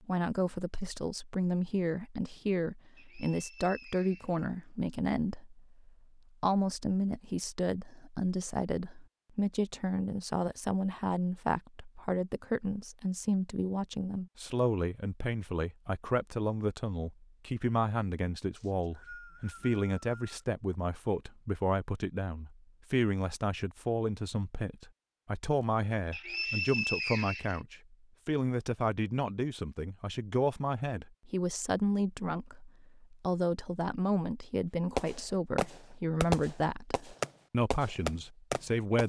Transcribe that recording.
Why not go for the pistols, bring them here and here, in this dark, dirty corner, make an end? Almost a minute he stood, undecided. Mitchie turned and saw that someone had, in fact, parted the curtains and seemed to be watching them. Slowly and painfully I crept along the tunnel, keeping my hand against its wall, and feeling at every step with my foot before I put it down, fearing lest I should fall into some pit. I tore my hair and jumped up from my couch, feeling that if I did not do something, I should go off my head. He was suddenly drunk. Although till that moment he had been quite sober, he remembered that. No passions, save where